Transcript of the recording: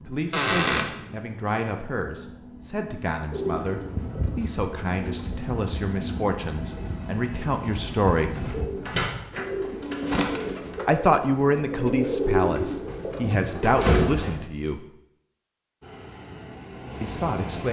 Kalif's figure, having dried up hers, said to Ghanim's mother, "Be so kind as to tell us your misfortunes and recount your story." "I thought you were in the Caliph's palace. He has doubtless listened to you." Asad exclaimed,